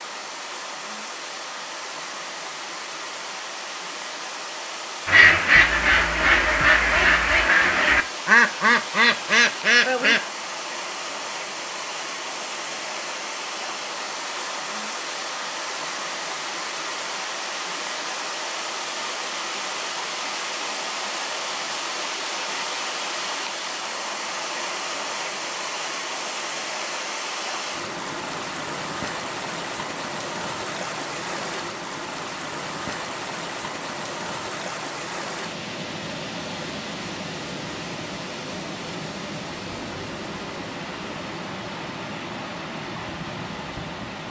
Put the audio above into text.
Oui.